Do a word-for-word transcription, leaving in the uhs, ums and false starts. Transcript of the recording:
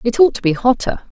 It ought to be hotter.